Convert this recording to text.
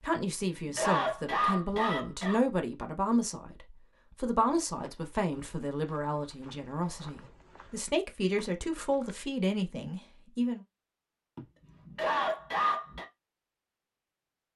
Can't you see for yourself that it can belong to nobody but a Barmecide? For the Barmecides were famed for their liberality and generosity. The snake feeders are too full to feed anything, even...